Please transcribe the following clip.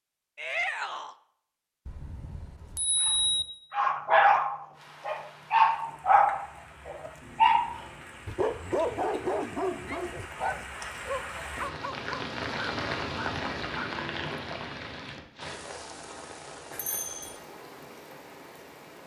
(no speech)